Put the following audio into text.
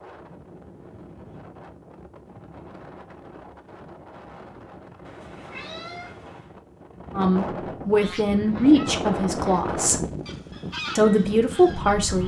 within reach of his claws. So the beautiful parsley